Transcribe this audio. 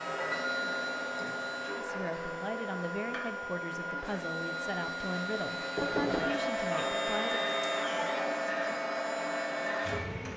Were open, lighted on the very headquarters of the puzzle we had set out to unriddle. What contribution to make?